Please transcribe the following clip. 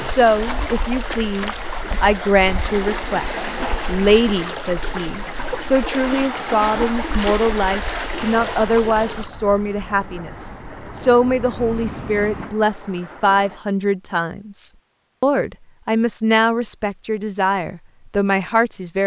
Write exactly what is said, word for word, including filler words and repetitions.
So, if you please, I grant your request. Lady, says he, so truly as God in this mortal life cannot otherwise restore me to happiness, so may the Holy Spirit bless me five hundred times. Lord, I must now respect your desire, though my heart is very